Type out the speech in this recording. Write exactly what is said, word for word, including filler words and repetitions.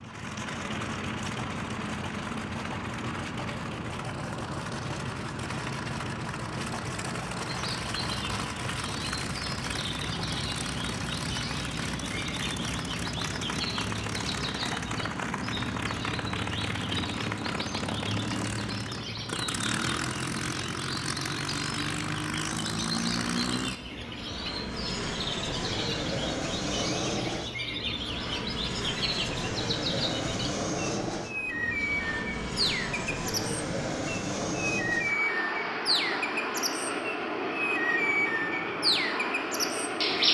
(no speech)